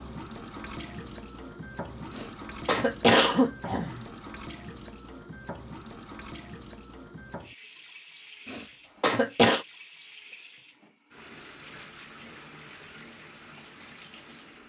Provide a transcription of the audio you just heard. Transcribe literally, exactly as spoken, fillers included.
(no speech)